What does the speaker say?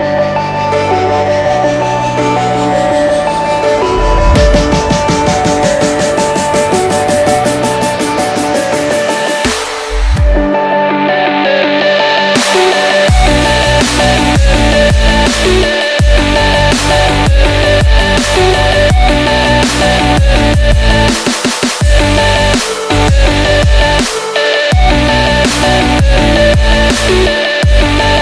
(no speech)